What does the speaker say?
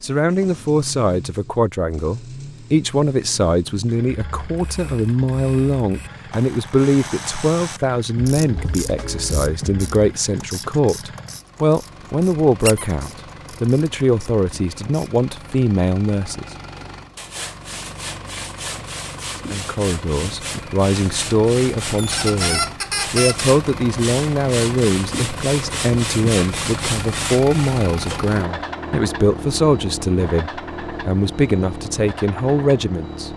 Surrounding the four sides of a quadrangle, each one of its sides was nearly 1/4 of a mile long, and it was believed that 12,000 men could be exercised in the Great Central Court. Well, when the war broke out, the military authorities did not want female nurses. And corridors, rising story upon story. We are told that these long narrow rooms, if placed end to end, would cover 4 miles of ground. It was built for soldiers to live in, and was big enough to take in whole regiments.